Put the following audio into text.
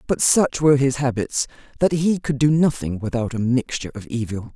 But such were his habits that he could do nothing without a mixture of evil.